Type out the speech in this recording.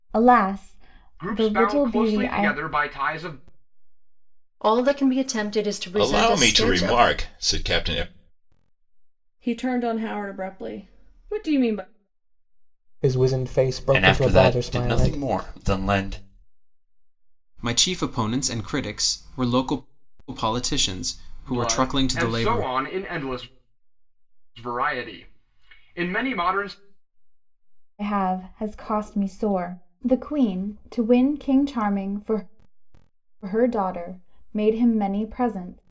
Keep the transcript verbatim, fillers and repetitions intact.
Alas, Groups the little bound closely beauty together I... by ties of... All that can be attempted is to present Allow me to remark, of... said Captain F. He turned on Howard abruptly. What do you mean by... His wizened face broke and into a blather smile. And after that, did nothing more than lend... My chief opponents and critics were local politicians who were truckling to the and labor... and so on in endless variety. In many modern... I have has cost me sore. The Queen, to win King Charming for, for her daughter, made him many presents.